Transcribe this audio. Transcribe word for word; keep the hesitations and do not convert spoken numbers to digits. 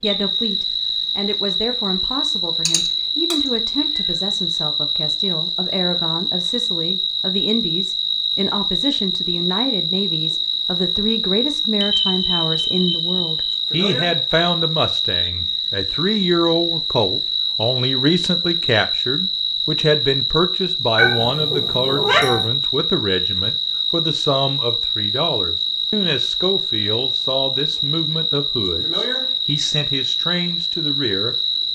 He had no fleet, and it was therefore impossible for him even to attempt to possess himself of Castile, of Aragon, of Sicily, of the Indies, in opposition to the united navies of the three greatest maritime powers in the world. He had found a Mustang, a three-year-old colt, only recently captured, which had been purchased by one of the colored servants with the regiment for the sum of three dollars. As soon as Schofield saw this movement of Hood's, he sent his trains to the rear